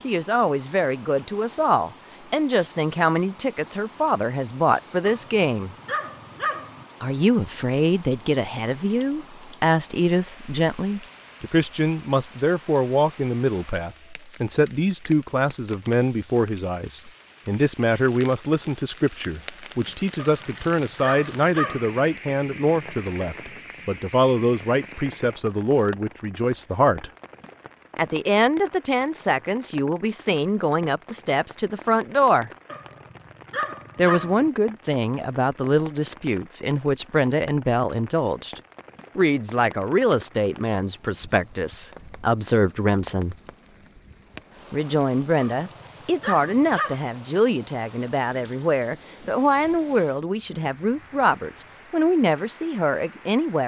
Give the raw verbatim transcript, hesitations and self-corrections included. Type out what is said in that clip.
She is always very good to us all. And just think how many tickets her father has bought for this game." "Are you afraid they'd get ahead of you?" asked Edith gently. "The Christian must therefore walk in the middle path, and set these two classes of men before his eyes. In this matter we must listen to Scripture, which teaches us to turn aside neither to the right hand nor to the left, but to follow those right precepts of the Lord which rejoice the heart." At the end of the ten seconds, you will be seen going up the steps to the front door. There was one good thing about the little disputes in which Brenda and Belle indulged. "Reads like a real estate man's prospectus," observed Remsen. Rejoined Brenda. "It's hard enough to have Julia tagging about everywhere, but why in the world we should have Ruth Roberts when we never see her anywhere?"